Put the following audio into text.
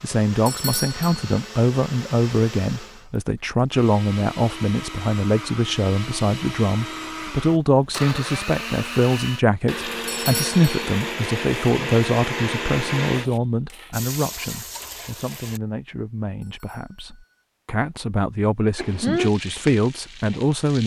The same dogs must encounter them over and over again as they trudge along in their off-limits behind the legs of the show and beside the drum, but all dogs seem to suspect their frills and jackets and to sniff at them as if they thought those articles of personal adornment an eruption, or something in the nature of mange, perhaps. Cats about the obelisk in St. George's Fields, and also in